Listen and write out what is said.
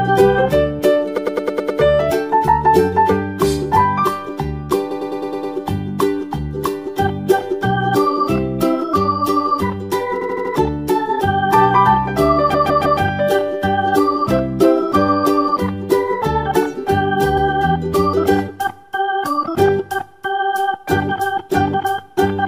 (no speech)